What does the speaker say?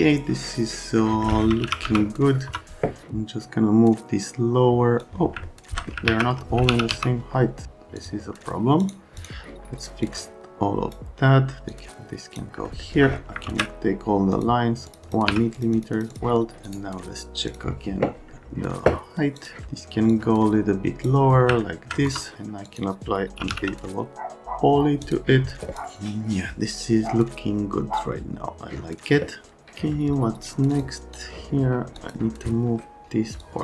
Okay, this is looking good. I'm just gonna move this lower. Oh, they're not all in the same height. This is a problem. Let's fix all of that. This can go here. I can take all the lines, 1 mm weld, and now let's check again the height. This can go a little bit lower like this, and I can apply a bit of a poly to it. Yeah, this is looking good right now. I like it. Okay, what's next here? I need to move this part